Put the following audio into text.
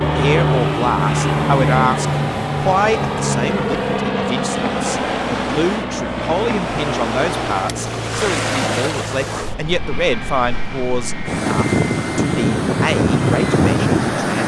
air or glass, I would ask, why at the same liquidity of instance, the blue should wholly impinge on those parts so as to be all reflected, and yet the red find cause enough to be A, great many